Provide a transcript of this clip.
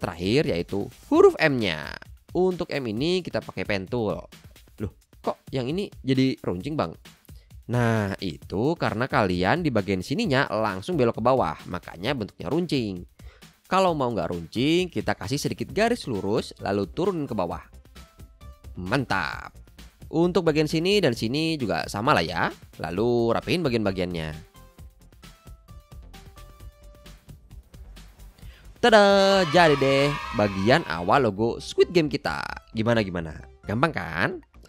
terakhir yaitu huruf M-nya. Untuk M ini kita pakai pen tool. Loh, kok yang ini jadi runcing bang? Nah, itu karena kalian di bagian sininya langsung belok ke bawah, makanya bentuknya runcing. Kalau mau nggak runcing, kita kasih sedikit garis lurus lalu turun ke bawah. Mantap. Untuk bagian sini dan sini juga sama lah ya. Lalu rapiin bagian-bagiannya. Tada, jadi deh bagian awal logo Squid Game kita. Gimana? Gampang kan?